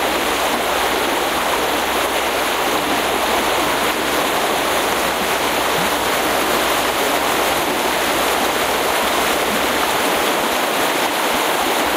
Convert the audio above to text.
(no speech)